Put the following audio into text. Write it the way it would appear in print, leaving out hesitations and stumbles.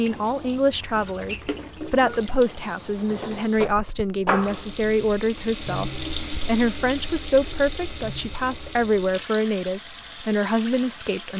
all English travelers, but at the post-houses Mrs. Henry Austen gave the necessary orders herself, and her French was so perfect that she passed everywhere for a native, and her husband escaped